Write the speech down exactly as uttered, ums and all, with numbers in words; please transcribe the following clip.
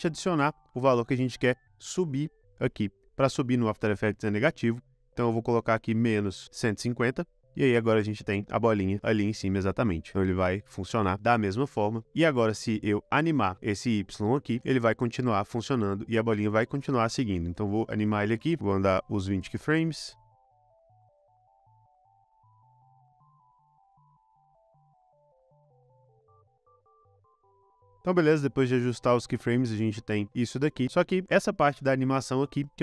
gente adicionar o valor que a gente quer subir aqui. Para subir no After Effects é negativo, então eu vou colocar aqui menos cento e cinquenta, e aí agora a gente tem a bolinha ali em cima exatamente. Então ele vai funcionar da mesma forma. E agora se eu animar esse Y aqui, ele vai continuar funcionando e a bolinha vai continuar seguindo. Então vou animar ele aqui, vou andar os vinte keyframes. Então beleza, depois de ajustar os keyframes a gente tem isso daqui. Só que essa parte da animação aqui, que